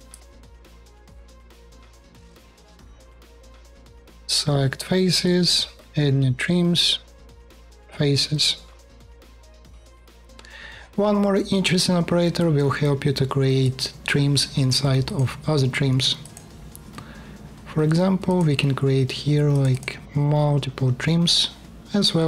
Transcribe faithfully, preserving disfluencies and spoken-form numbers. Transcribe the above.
Select faces, add new trims, faces. One more interesting operator will help you to create trims inside of other trims. For example, we can create here like multiple trims as well